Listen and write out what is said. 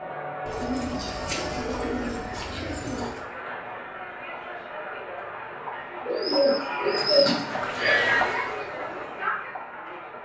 (no speech)